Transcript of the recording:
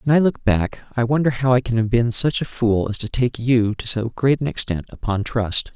When I look back, I wonder how I can have been such a fool as to take you to so great an extent upon trust.